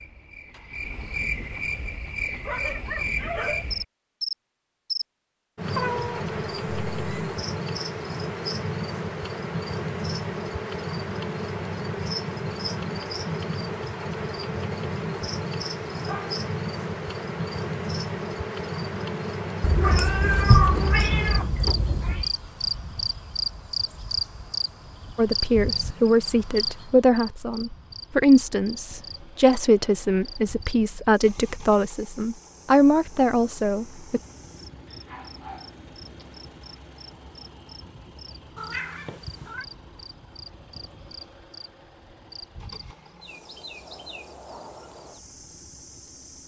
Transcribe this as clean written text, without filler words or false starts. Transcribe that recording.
Or the peers who were seated with their hats on. For instance, Jesuitism is a piece added to Catholicism. I remarked there also